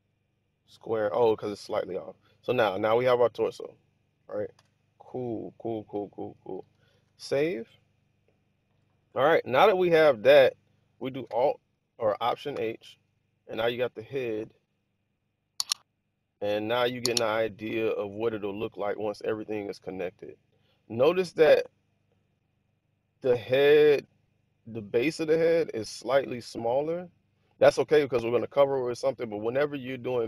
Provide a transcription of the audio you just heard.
Square. Oh, because it's slightly off. So now we have our torso. All right. Cool. Save. All right. Now that we have that, we do Alt or Option H, and now you got the head. And now you get an idea of what it'll look like once everything is connected. Notice that the head, the base of the head is slightly smaller. That's okay because we're going to cover it with something, but whenever you're doing